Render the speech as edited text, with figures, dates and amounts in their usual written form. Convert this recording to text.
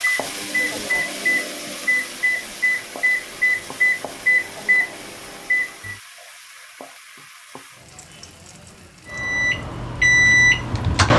(no speech)